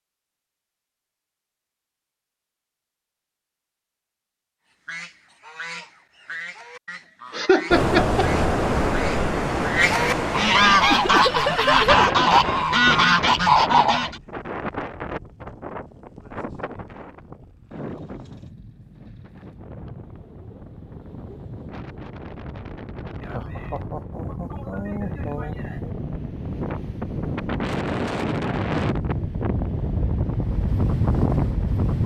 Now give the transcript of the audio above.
(no speech)